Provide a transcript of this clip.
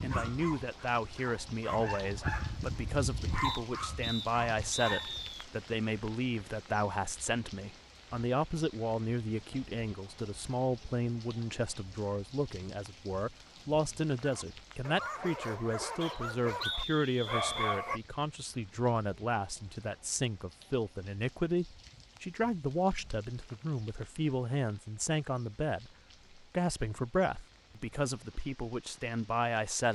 and I knew that thou hearest me always, but because of the people which stand by I said it, that they may believe that thou hast sent me." On the opposite wall near the acute angle stood a small, plain wooden chest of drawers looking, as it were, lost in a desert. Can that creature who has still preserved the purity of her spirit be consciously drawn at last into that sink of filth and iniquity? She dragged the wash-tub into the room with her feeble hands and sank on the bed, gasping for breath. "Because of the people which stand by I said